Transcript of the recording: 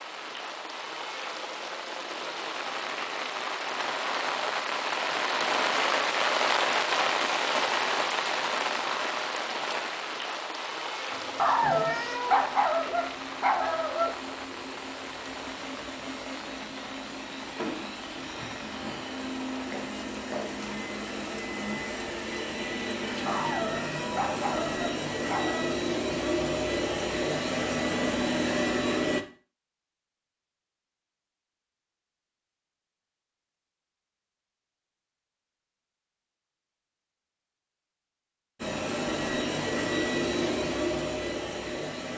(no speech)